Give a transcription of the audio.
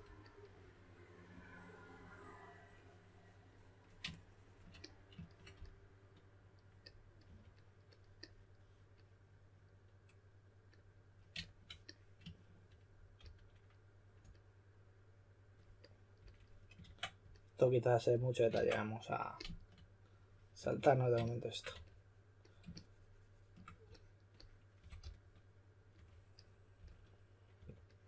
Esto quizás es mucho detalle, vamos a saltarnos de momento esto.